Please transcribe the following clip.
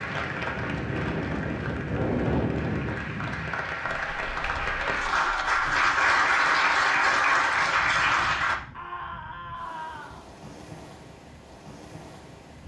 (no speech)